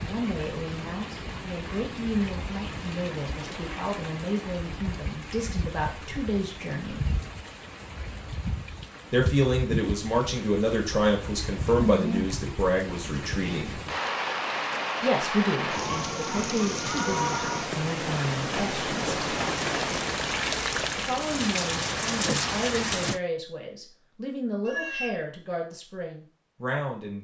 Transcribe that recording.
Anime has had a great deal of light and noble has beheld in a neighboring kingdom, distant about 2 days' journey. Their feeling that it was marching to another triumph was confirmed by the news that Bragg was retreating. Yes, we do, and the country is too busy to make any questions. The following morning Stephen always went various ways, leaving the little hare to guard the spring. Round and